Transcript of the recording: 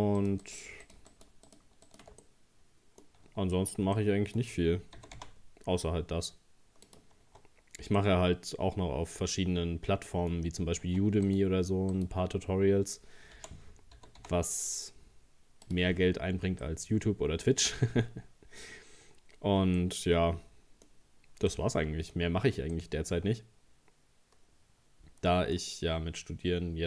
Und ansonsten mache ich eigentlich nicht viel. Außer halt das. Ich mache ja halt auch noch auf verschiedenen Plattformen, wie zum Beispiel Udemy oder so, ein paar Tutorials, was mehr Geld einbringt als YouTube oder Twitch. Und ja, das war's eigentlich. Mehr mache ich eigentlich derzeit nicht. Da ich ja mit Studieren jetzt